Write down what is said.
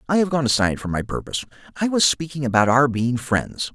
I have gone aside from my purpose. I was speaking about our being friends.